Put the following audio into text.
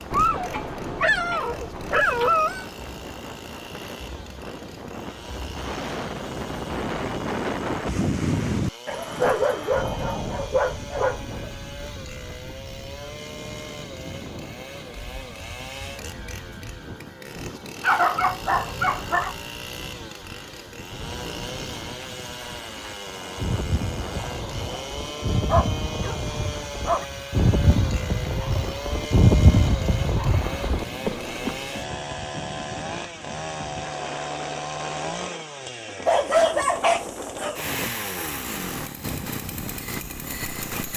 (no speech)